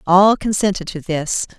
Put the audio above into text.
All consented to this,